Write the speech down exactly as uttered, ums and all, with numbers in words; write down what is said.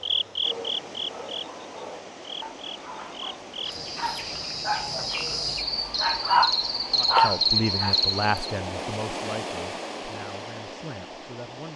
Kelp leaving at the last end is the most likely. Now we're going to slant so that one